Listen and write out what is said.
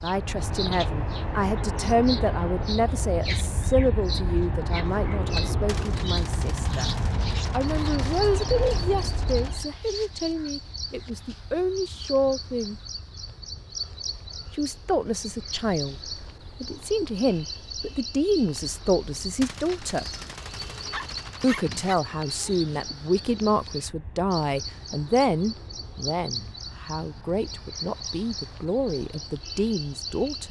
I trust in heaven. I had determined that I would never say a syllable to you that I might not have spoken to my sister. I remember as well as it was yesterday, Sir Henry telling me it was the only sure thing. She was thoughtless as a child, but it seemed to him that the Dean was as thoughtless as his daughter. Who could tell how soon that wicked Marquis would die, and then, how great would not be the glory of the Dean's daughter.